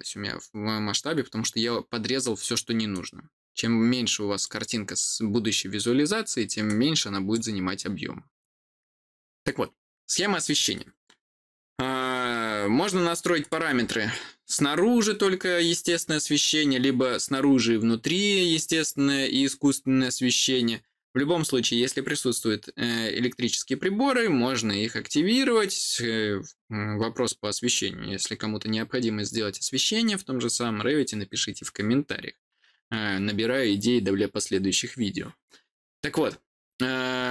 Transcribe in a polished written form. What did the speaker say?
у меня в моем масштабе, потому что я подрезал все, что не нужно. Чем меньше у вас картинка с будущей визуализацией, тем меньше она будет занимать объем. Так вот, схема освещения. Можно настроить параметры снаружи только естественное освещение, либо снаружи и внутри естественное и искусственное освещение. В любом случае, если присутствуют электрические приборы, можно их активировать. Вопрос по освещению. Если кому-то необходимо сделать освещение в том же самом Revit, напишите в комментариях. Набираю идеи для последующих видео. Так вот.